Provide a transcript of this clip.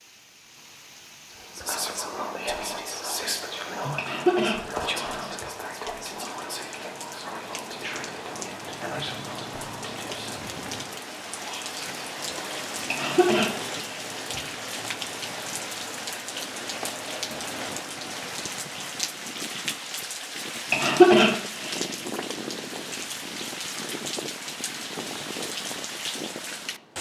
(no speech)